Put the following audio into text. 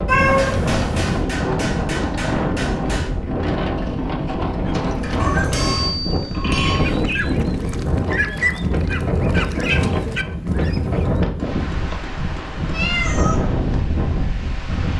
(no speech)